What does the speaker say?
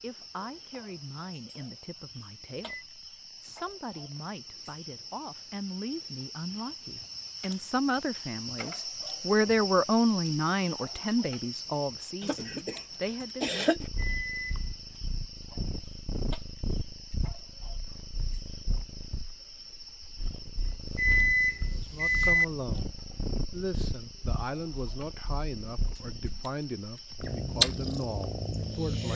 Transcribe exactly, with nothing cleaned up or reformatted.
If I carried mine in the tip of my tail, somebody might bite it off and leave me unlucky. In some other families, where there were only nine or ten babies all the season, they had been... Not come along. Listen, the island was not high enough or defined enough to be called a knoll. It was like